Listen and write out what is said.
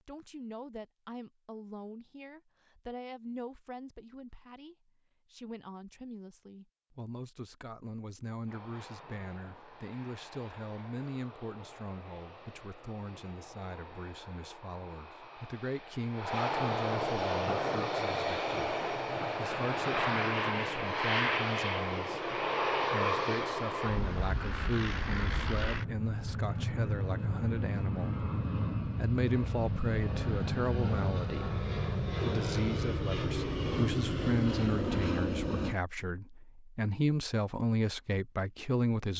Don't you know that I am alone here, that I have no friends but you and Patty?" she went on tremulously. While most of Scotland was now under Bruce's banner, the English still held many important strongholds, which were thorns in the side of Bruce and his followers. But the great king was not to enjoy for long the fruits of his victory. His hardships in the wilderness were accounted for his enemies, and his great suffering and lack of food when he fled in the Scotch heather like a hunted animal had made him fall prey to a terrible malady, the disease of leprosy. Bruce's friends and retainers were captured, and he himself only escaped by killing with his